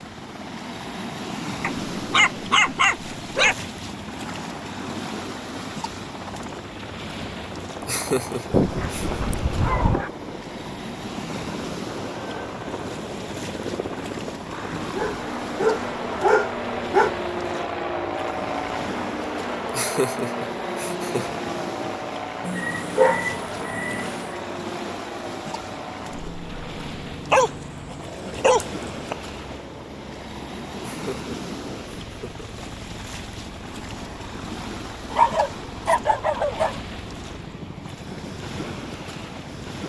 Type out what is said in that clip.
(no speech)